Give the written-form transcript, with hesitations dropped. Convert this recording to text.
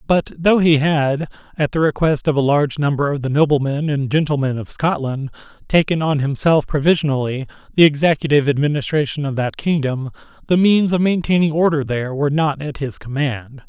But though he had, at the request of a large number of the noblemen and gentlemen of Scotland, taken on himself provisionally the executive administration of that kingdom, the means of maintaining order there were not at his command.